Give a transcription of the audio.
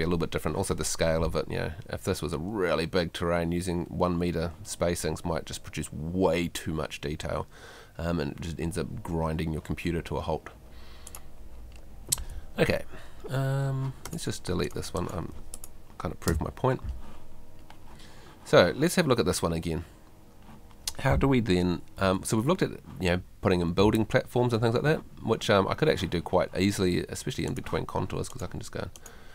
be a little bit different. Also the scale of it, you know, if this was a really big terrain, using 1 meter spacings might just produce way too much detail, and it just ends up grinding your computer to a halt. Okay, let's just delete this one. I'm kind of proved my point. So let's have a look at this one again. How do we then, so we've looked at, you know, putting in building platforms and things like that, which I could actually do quite easily, especially in between contours, because I can just go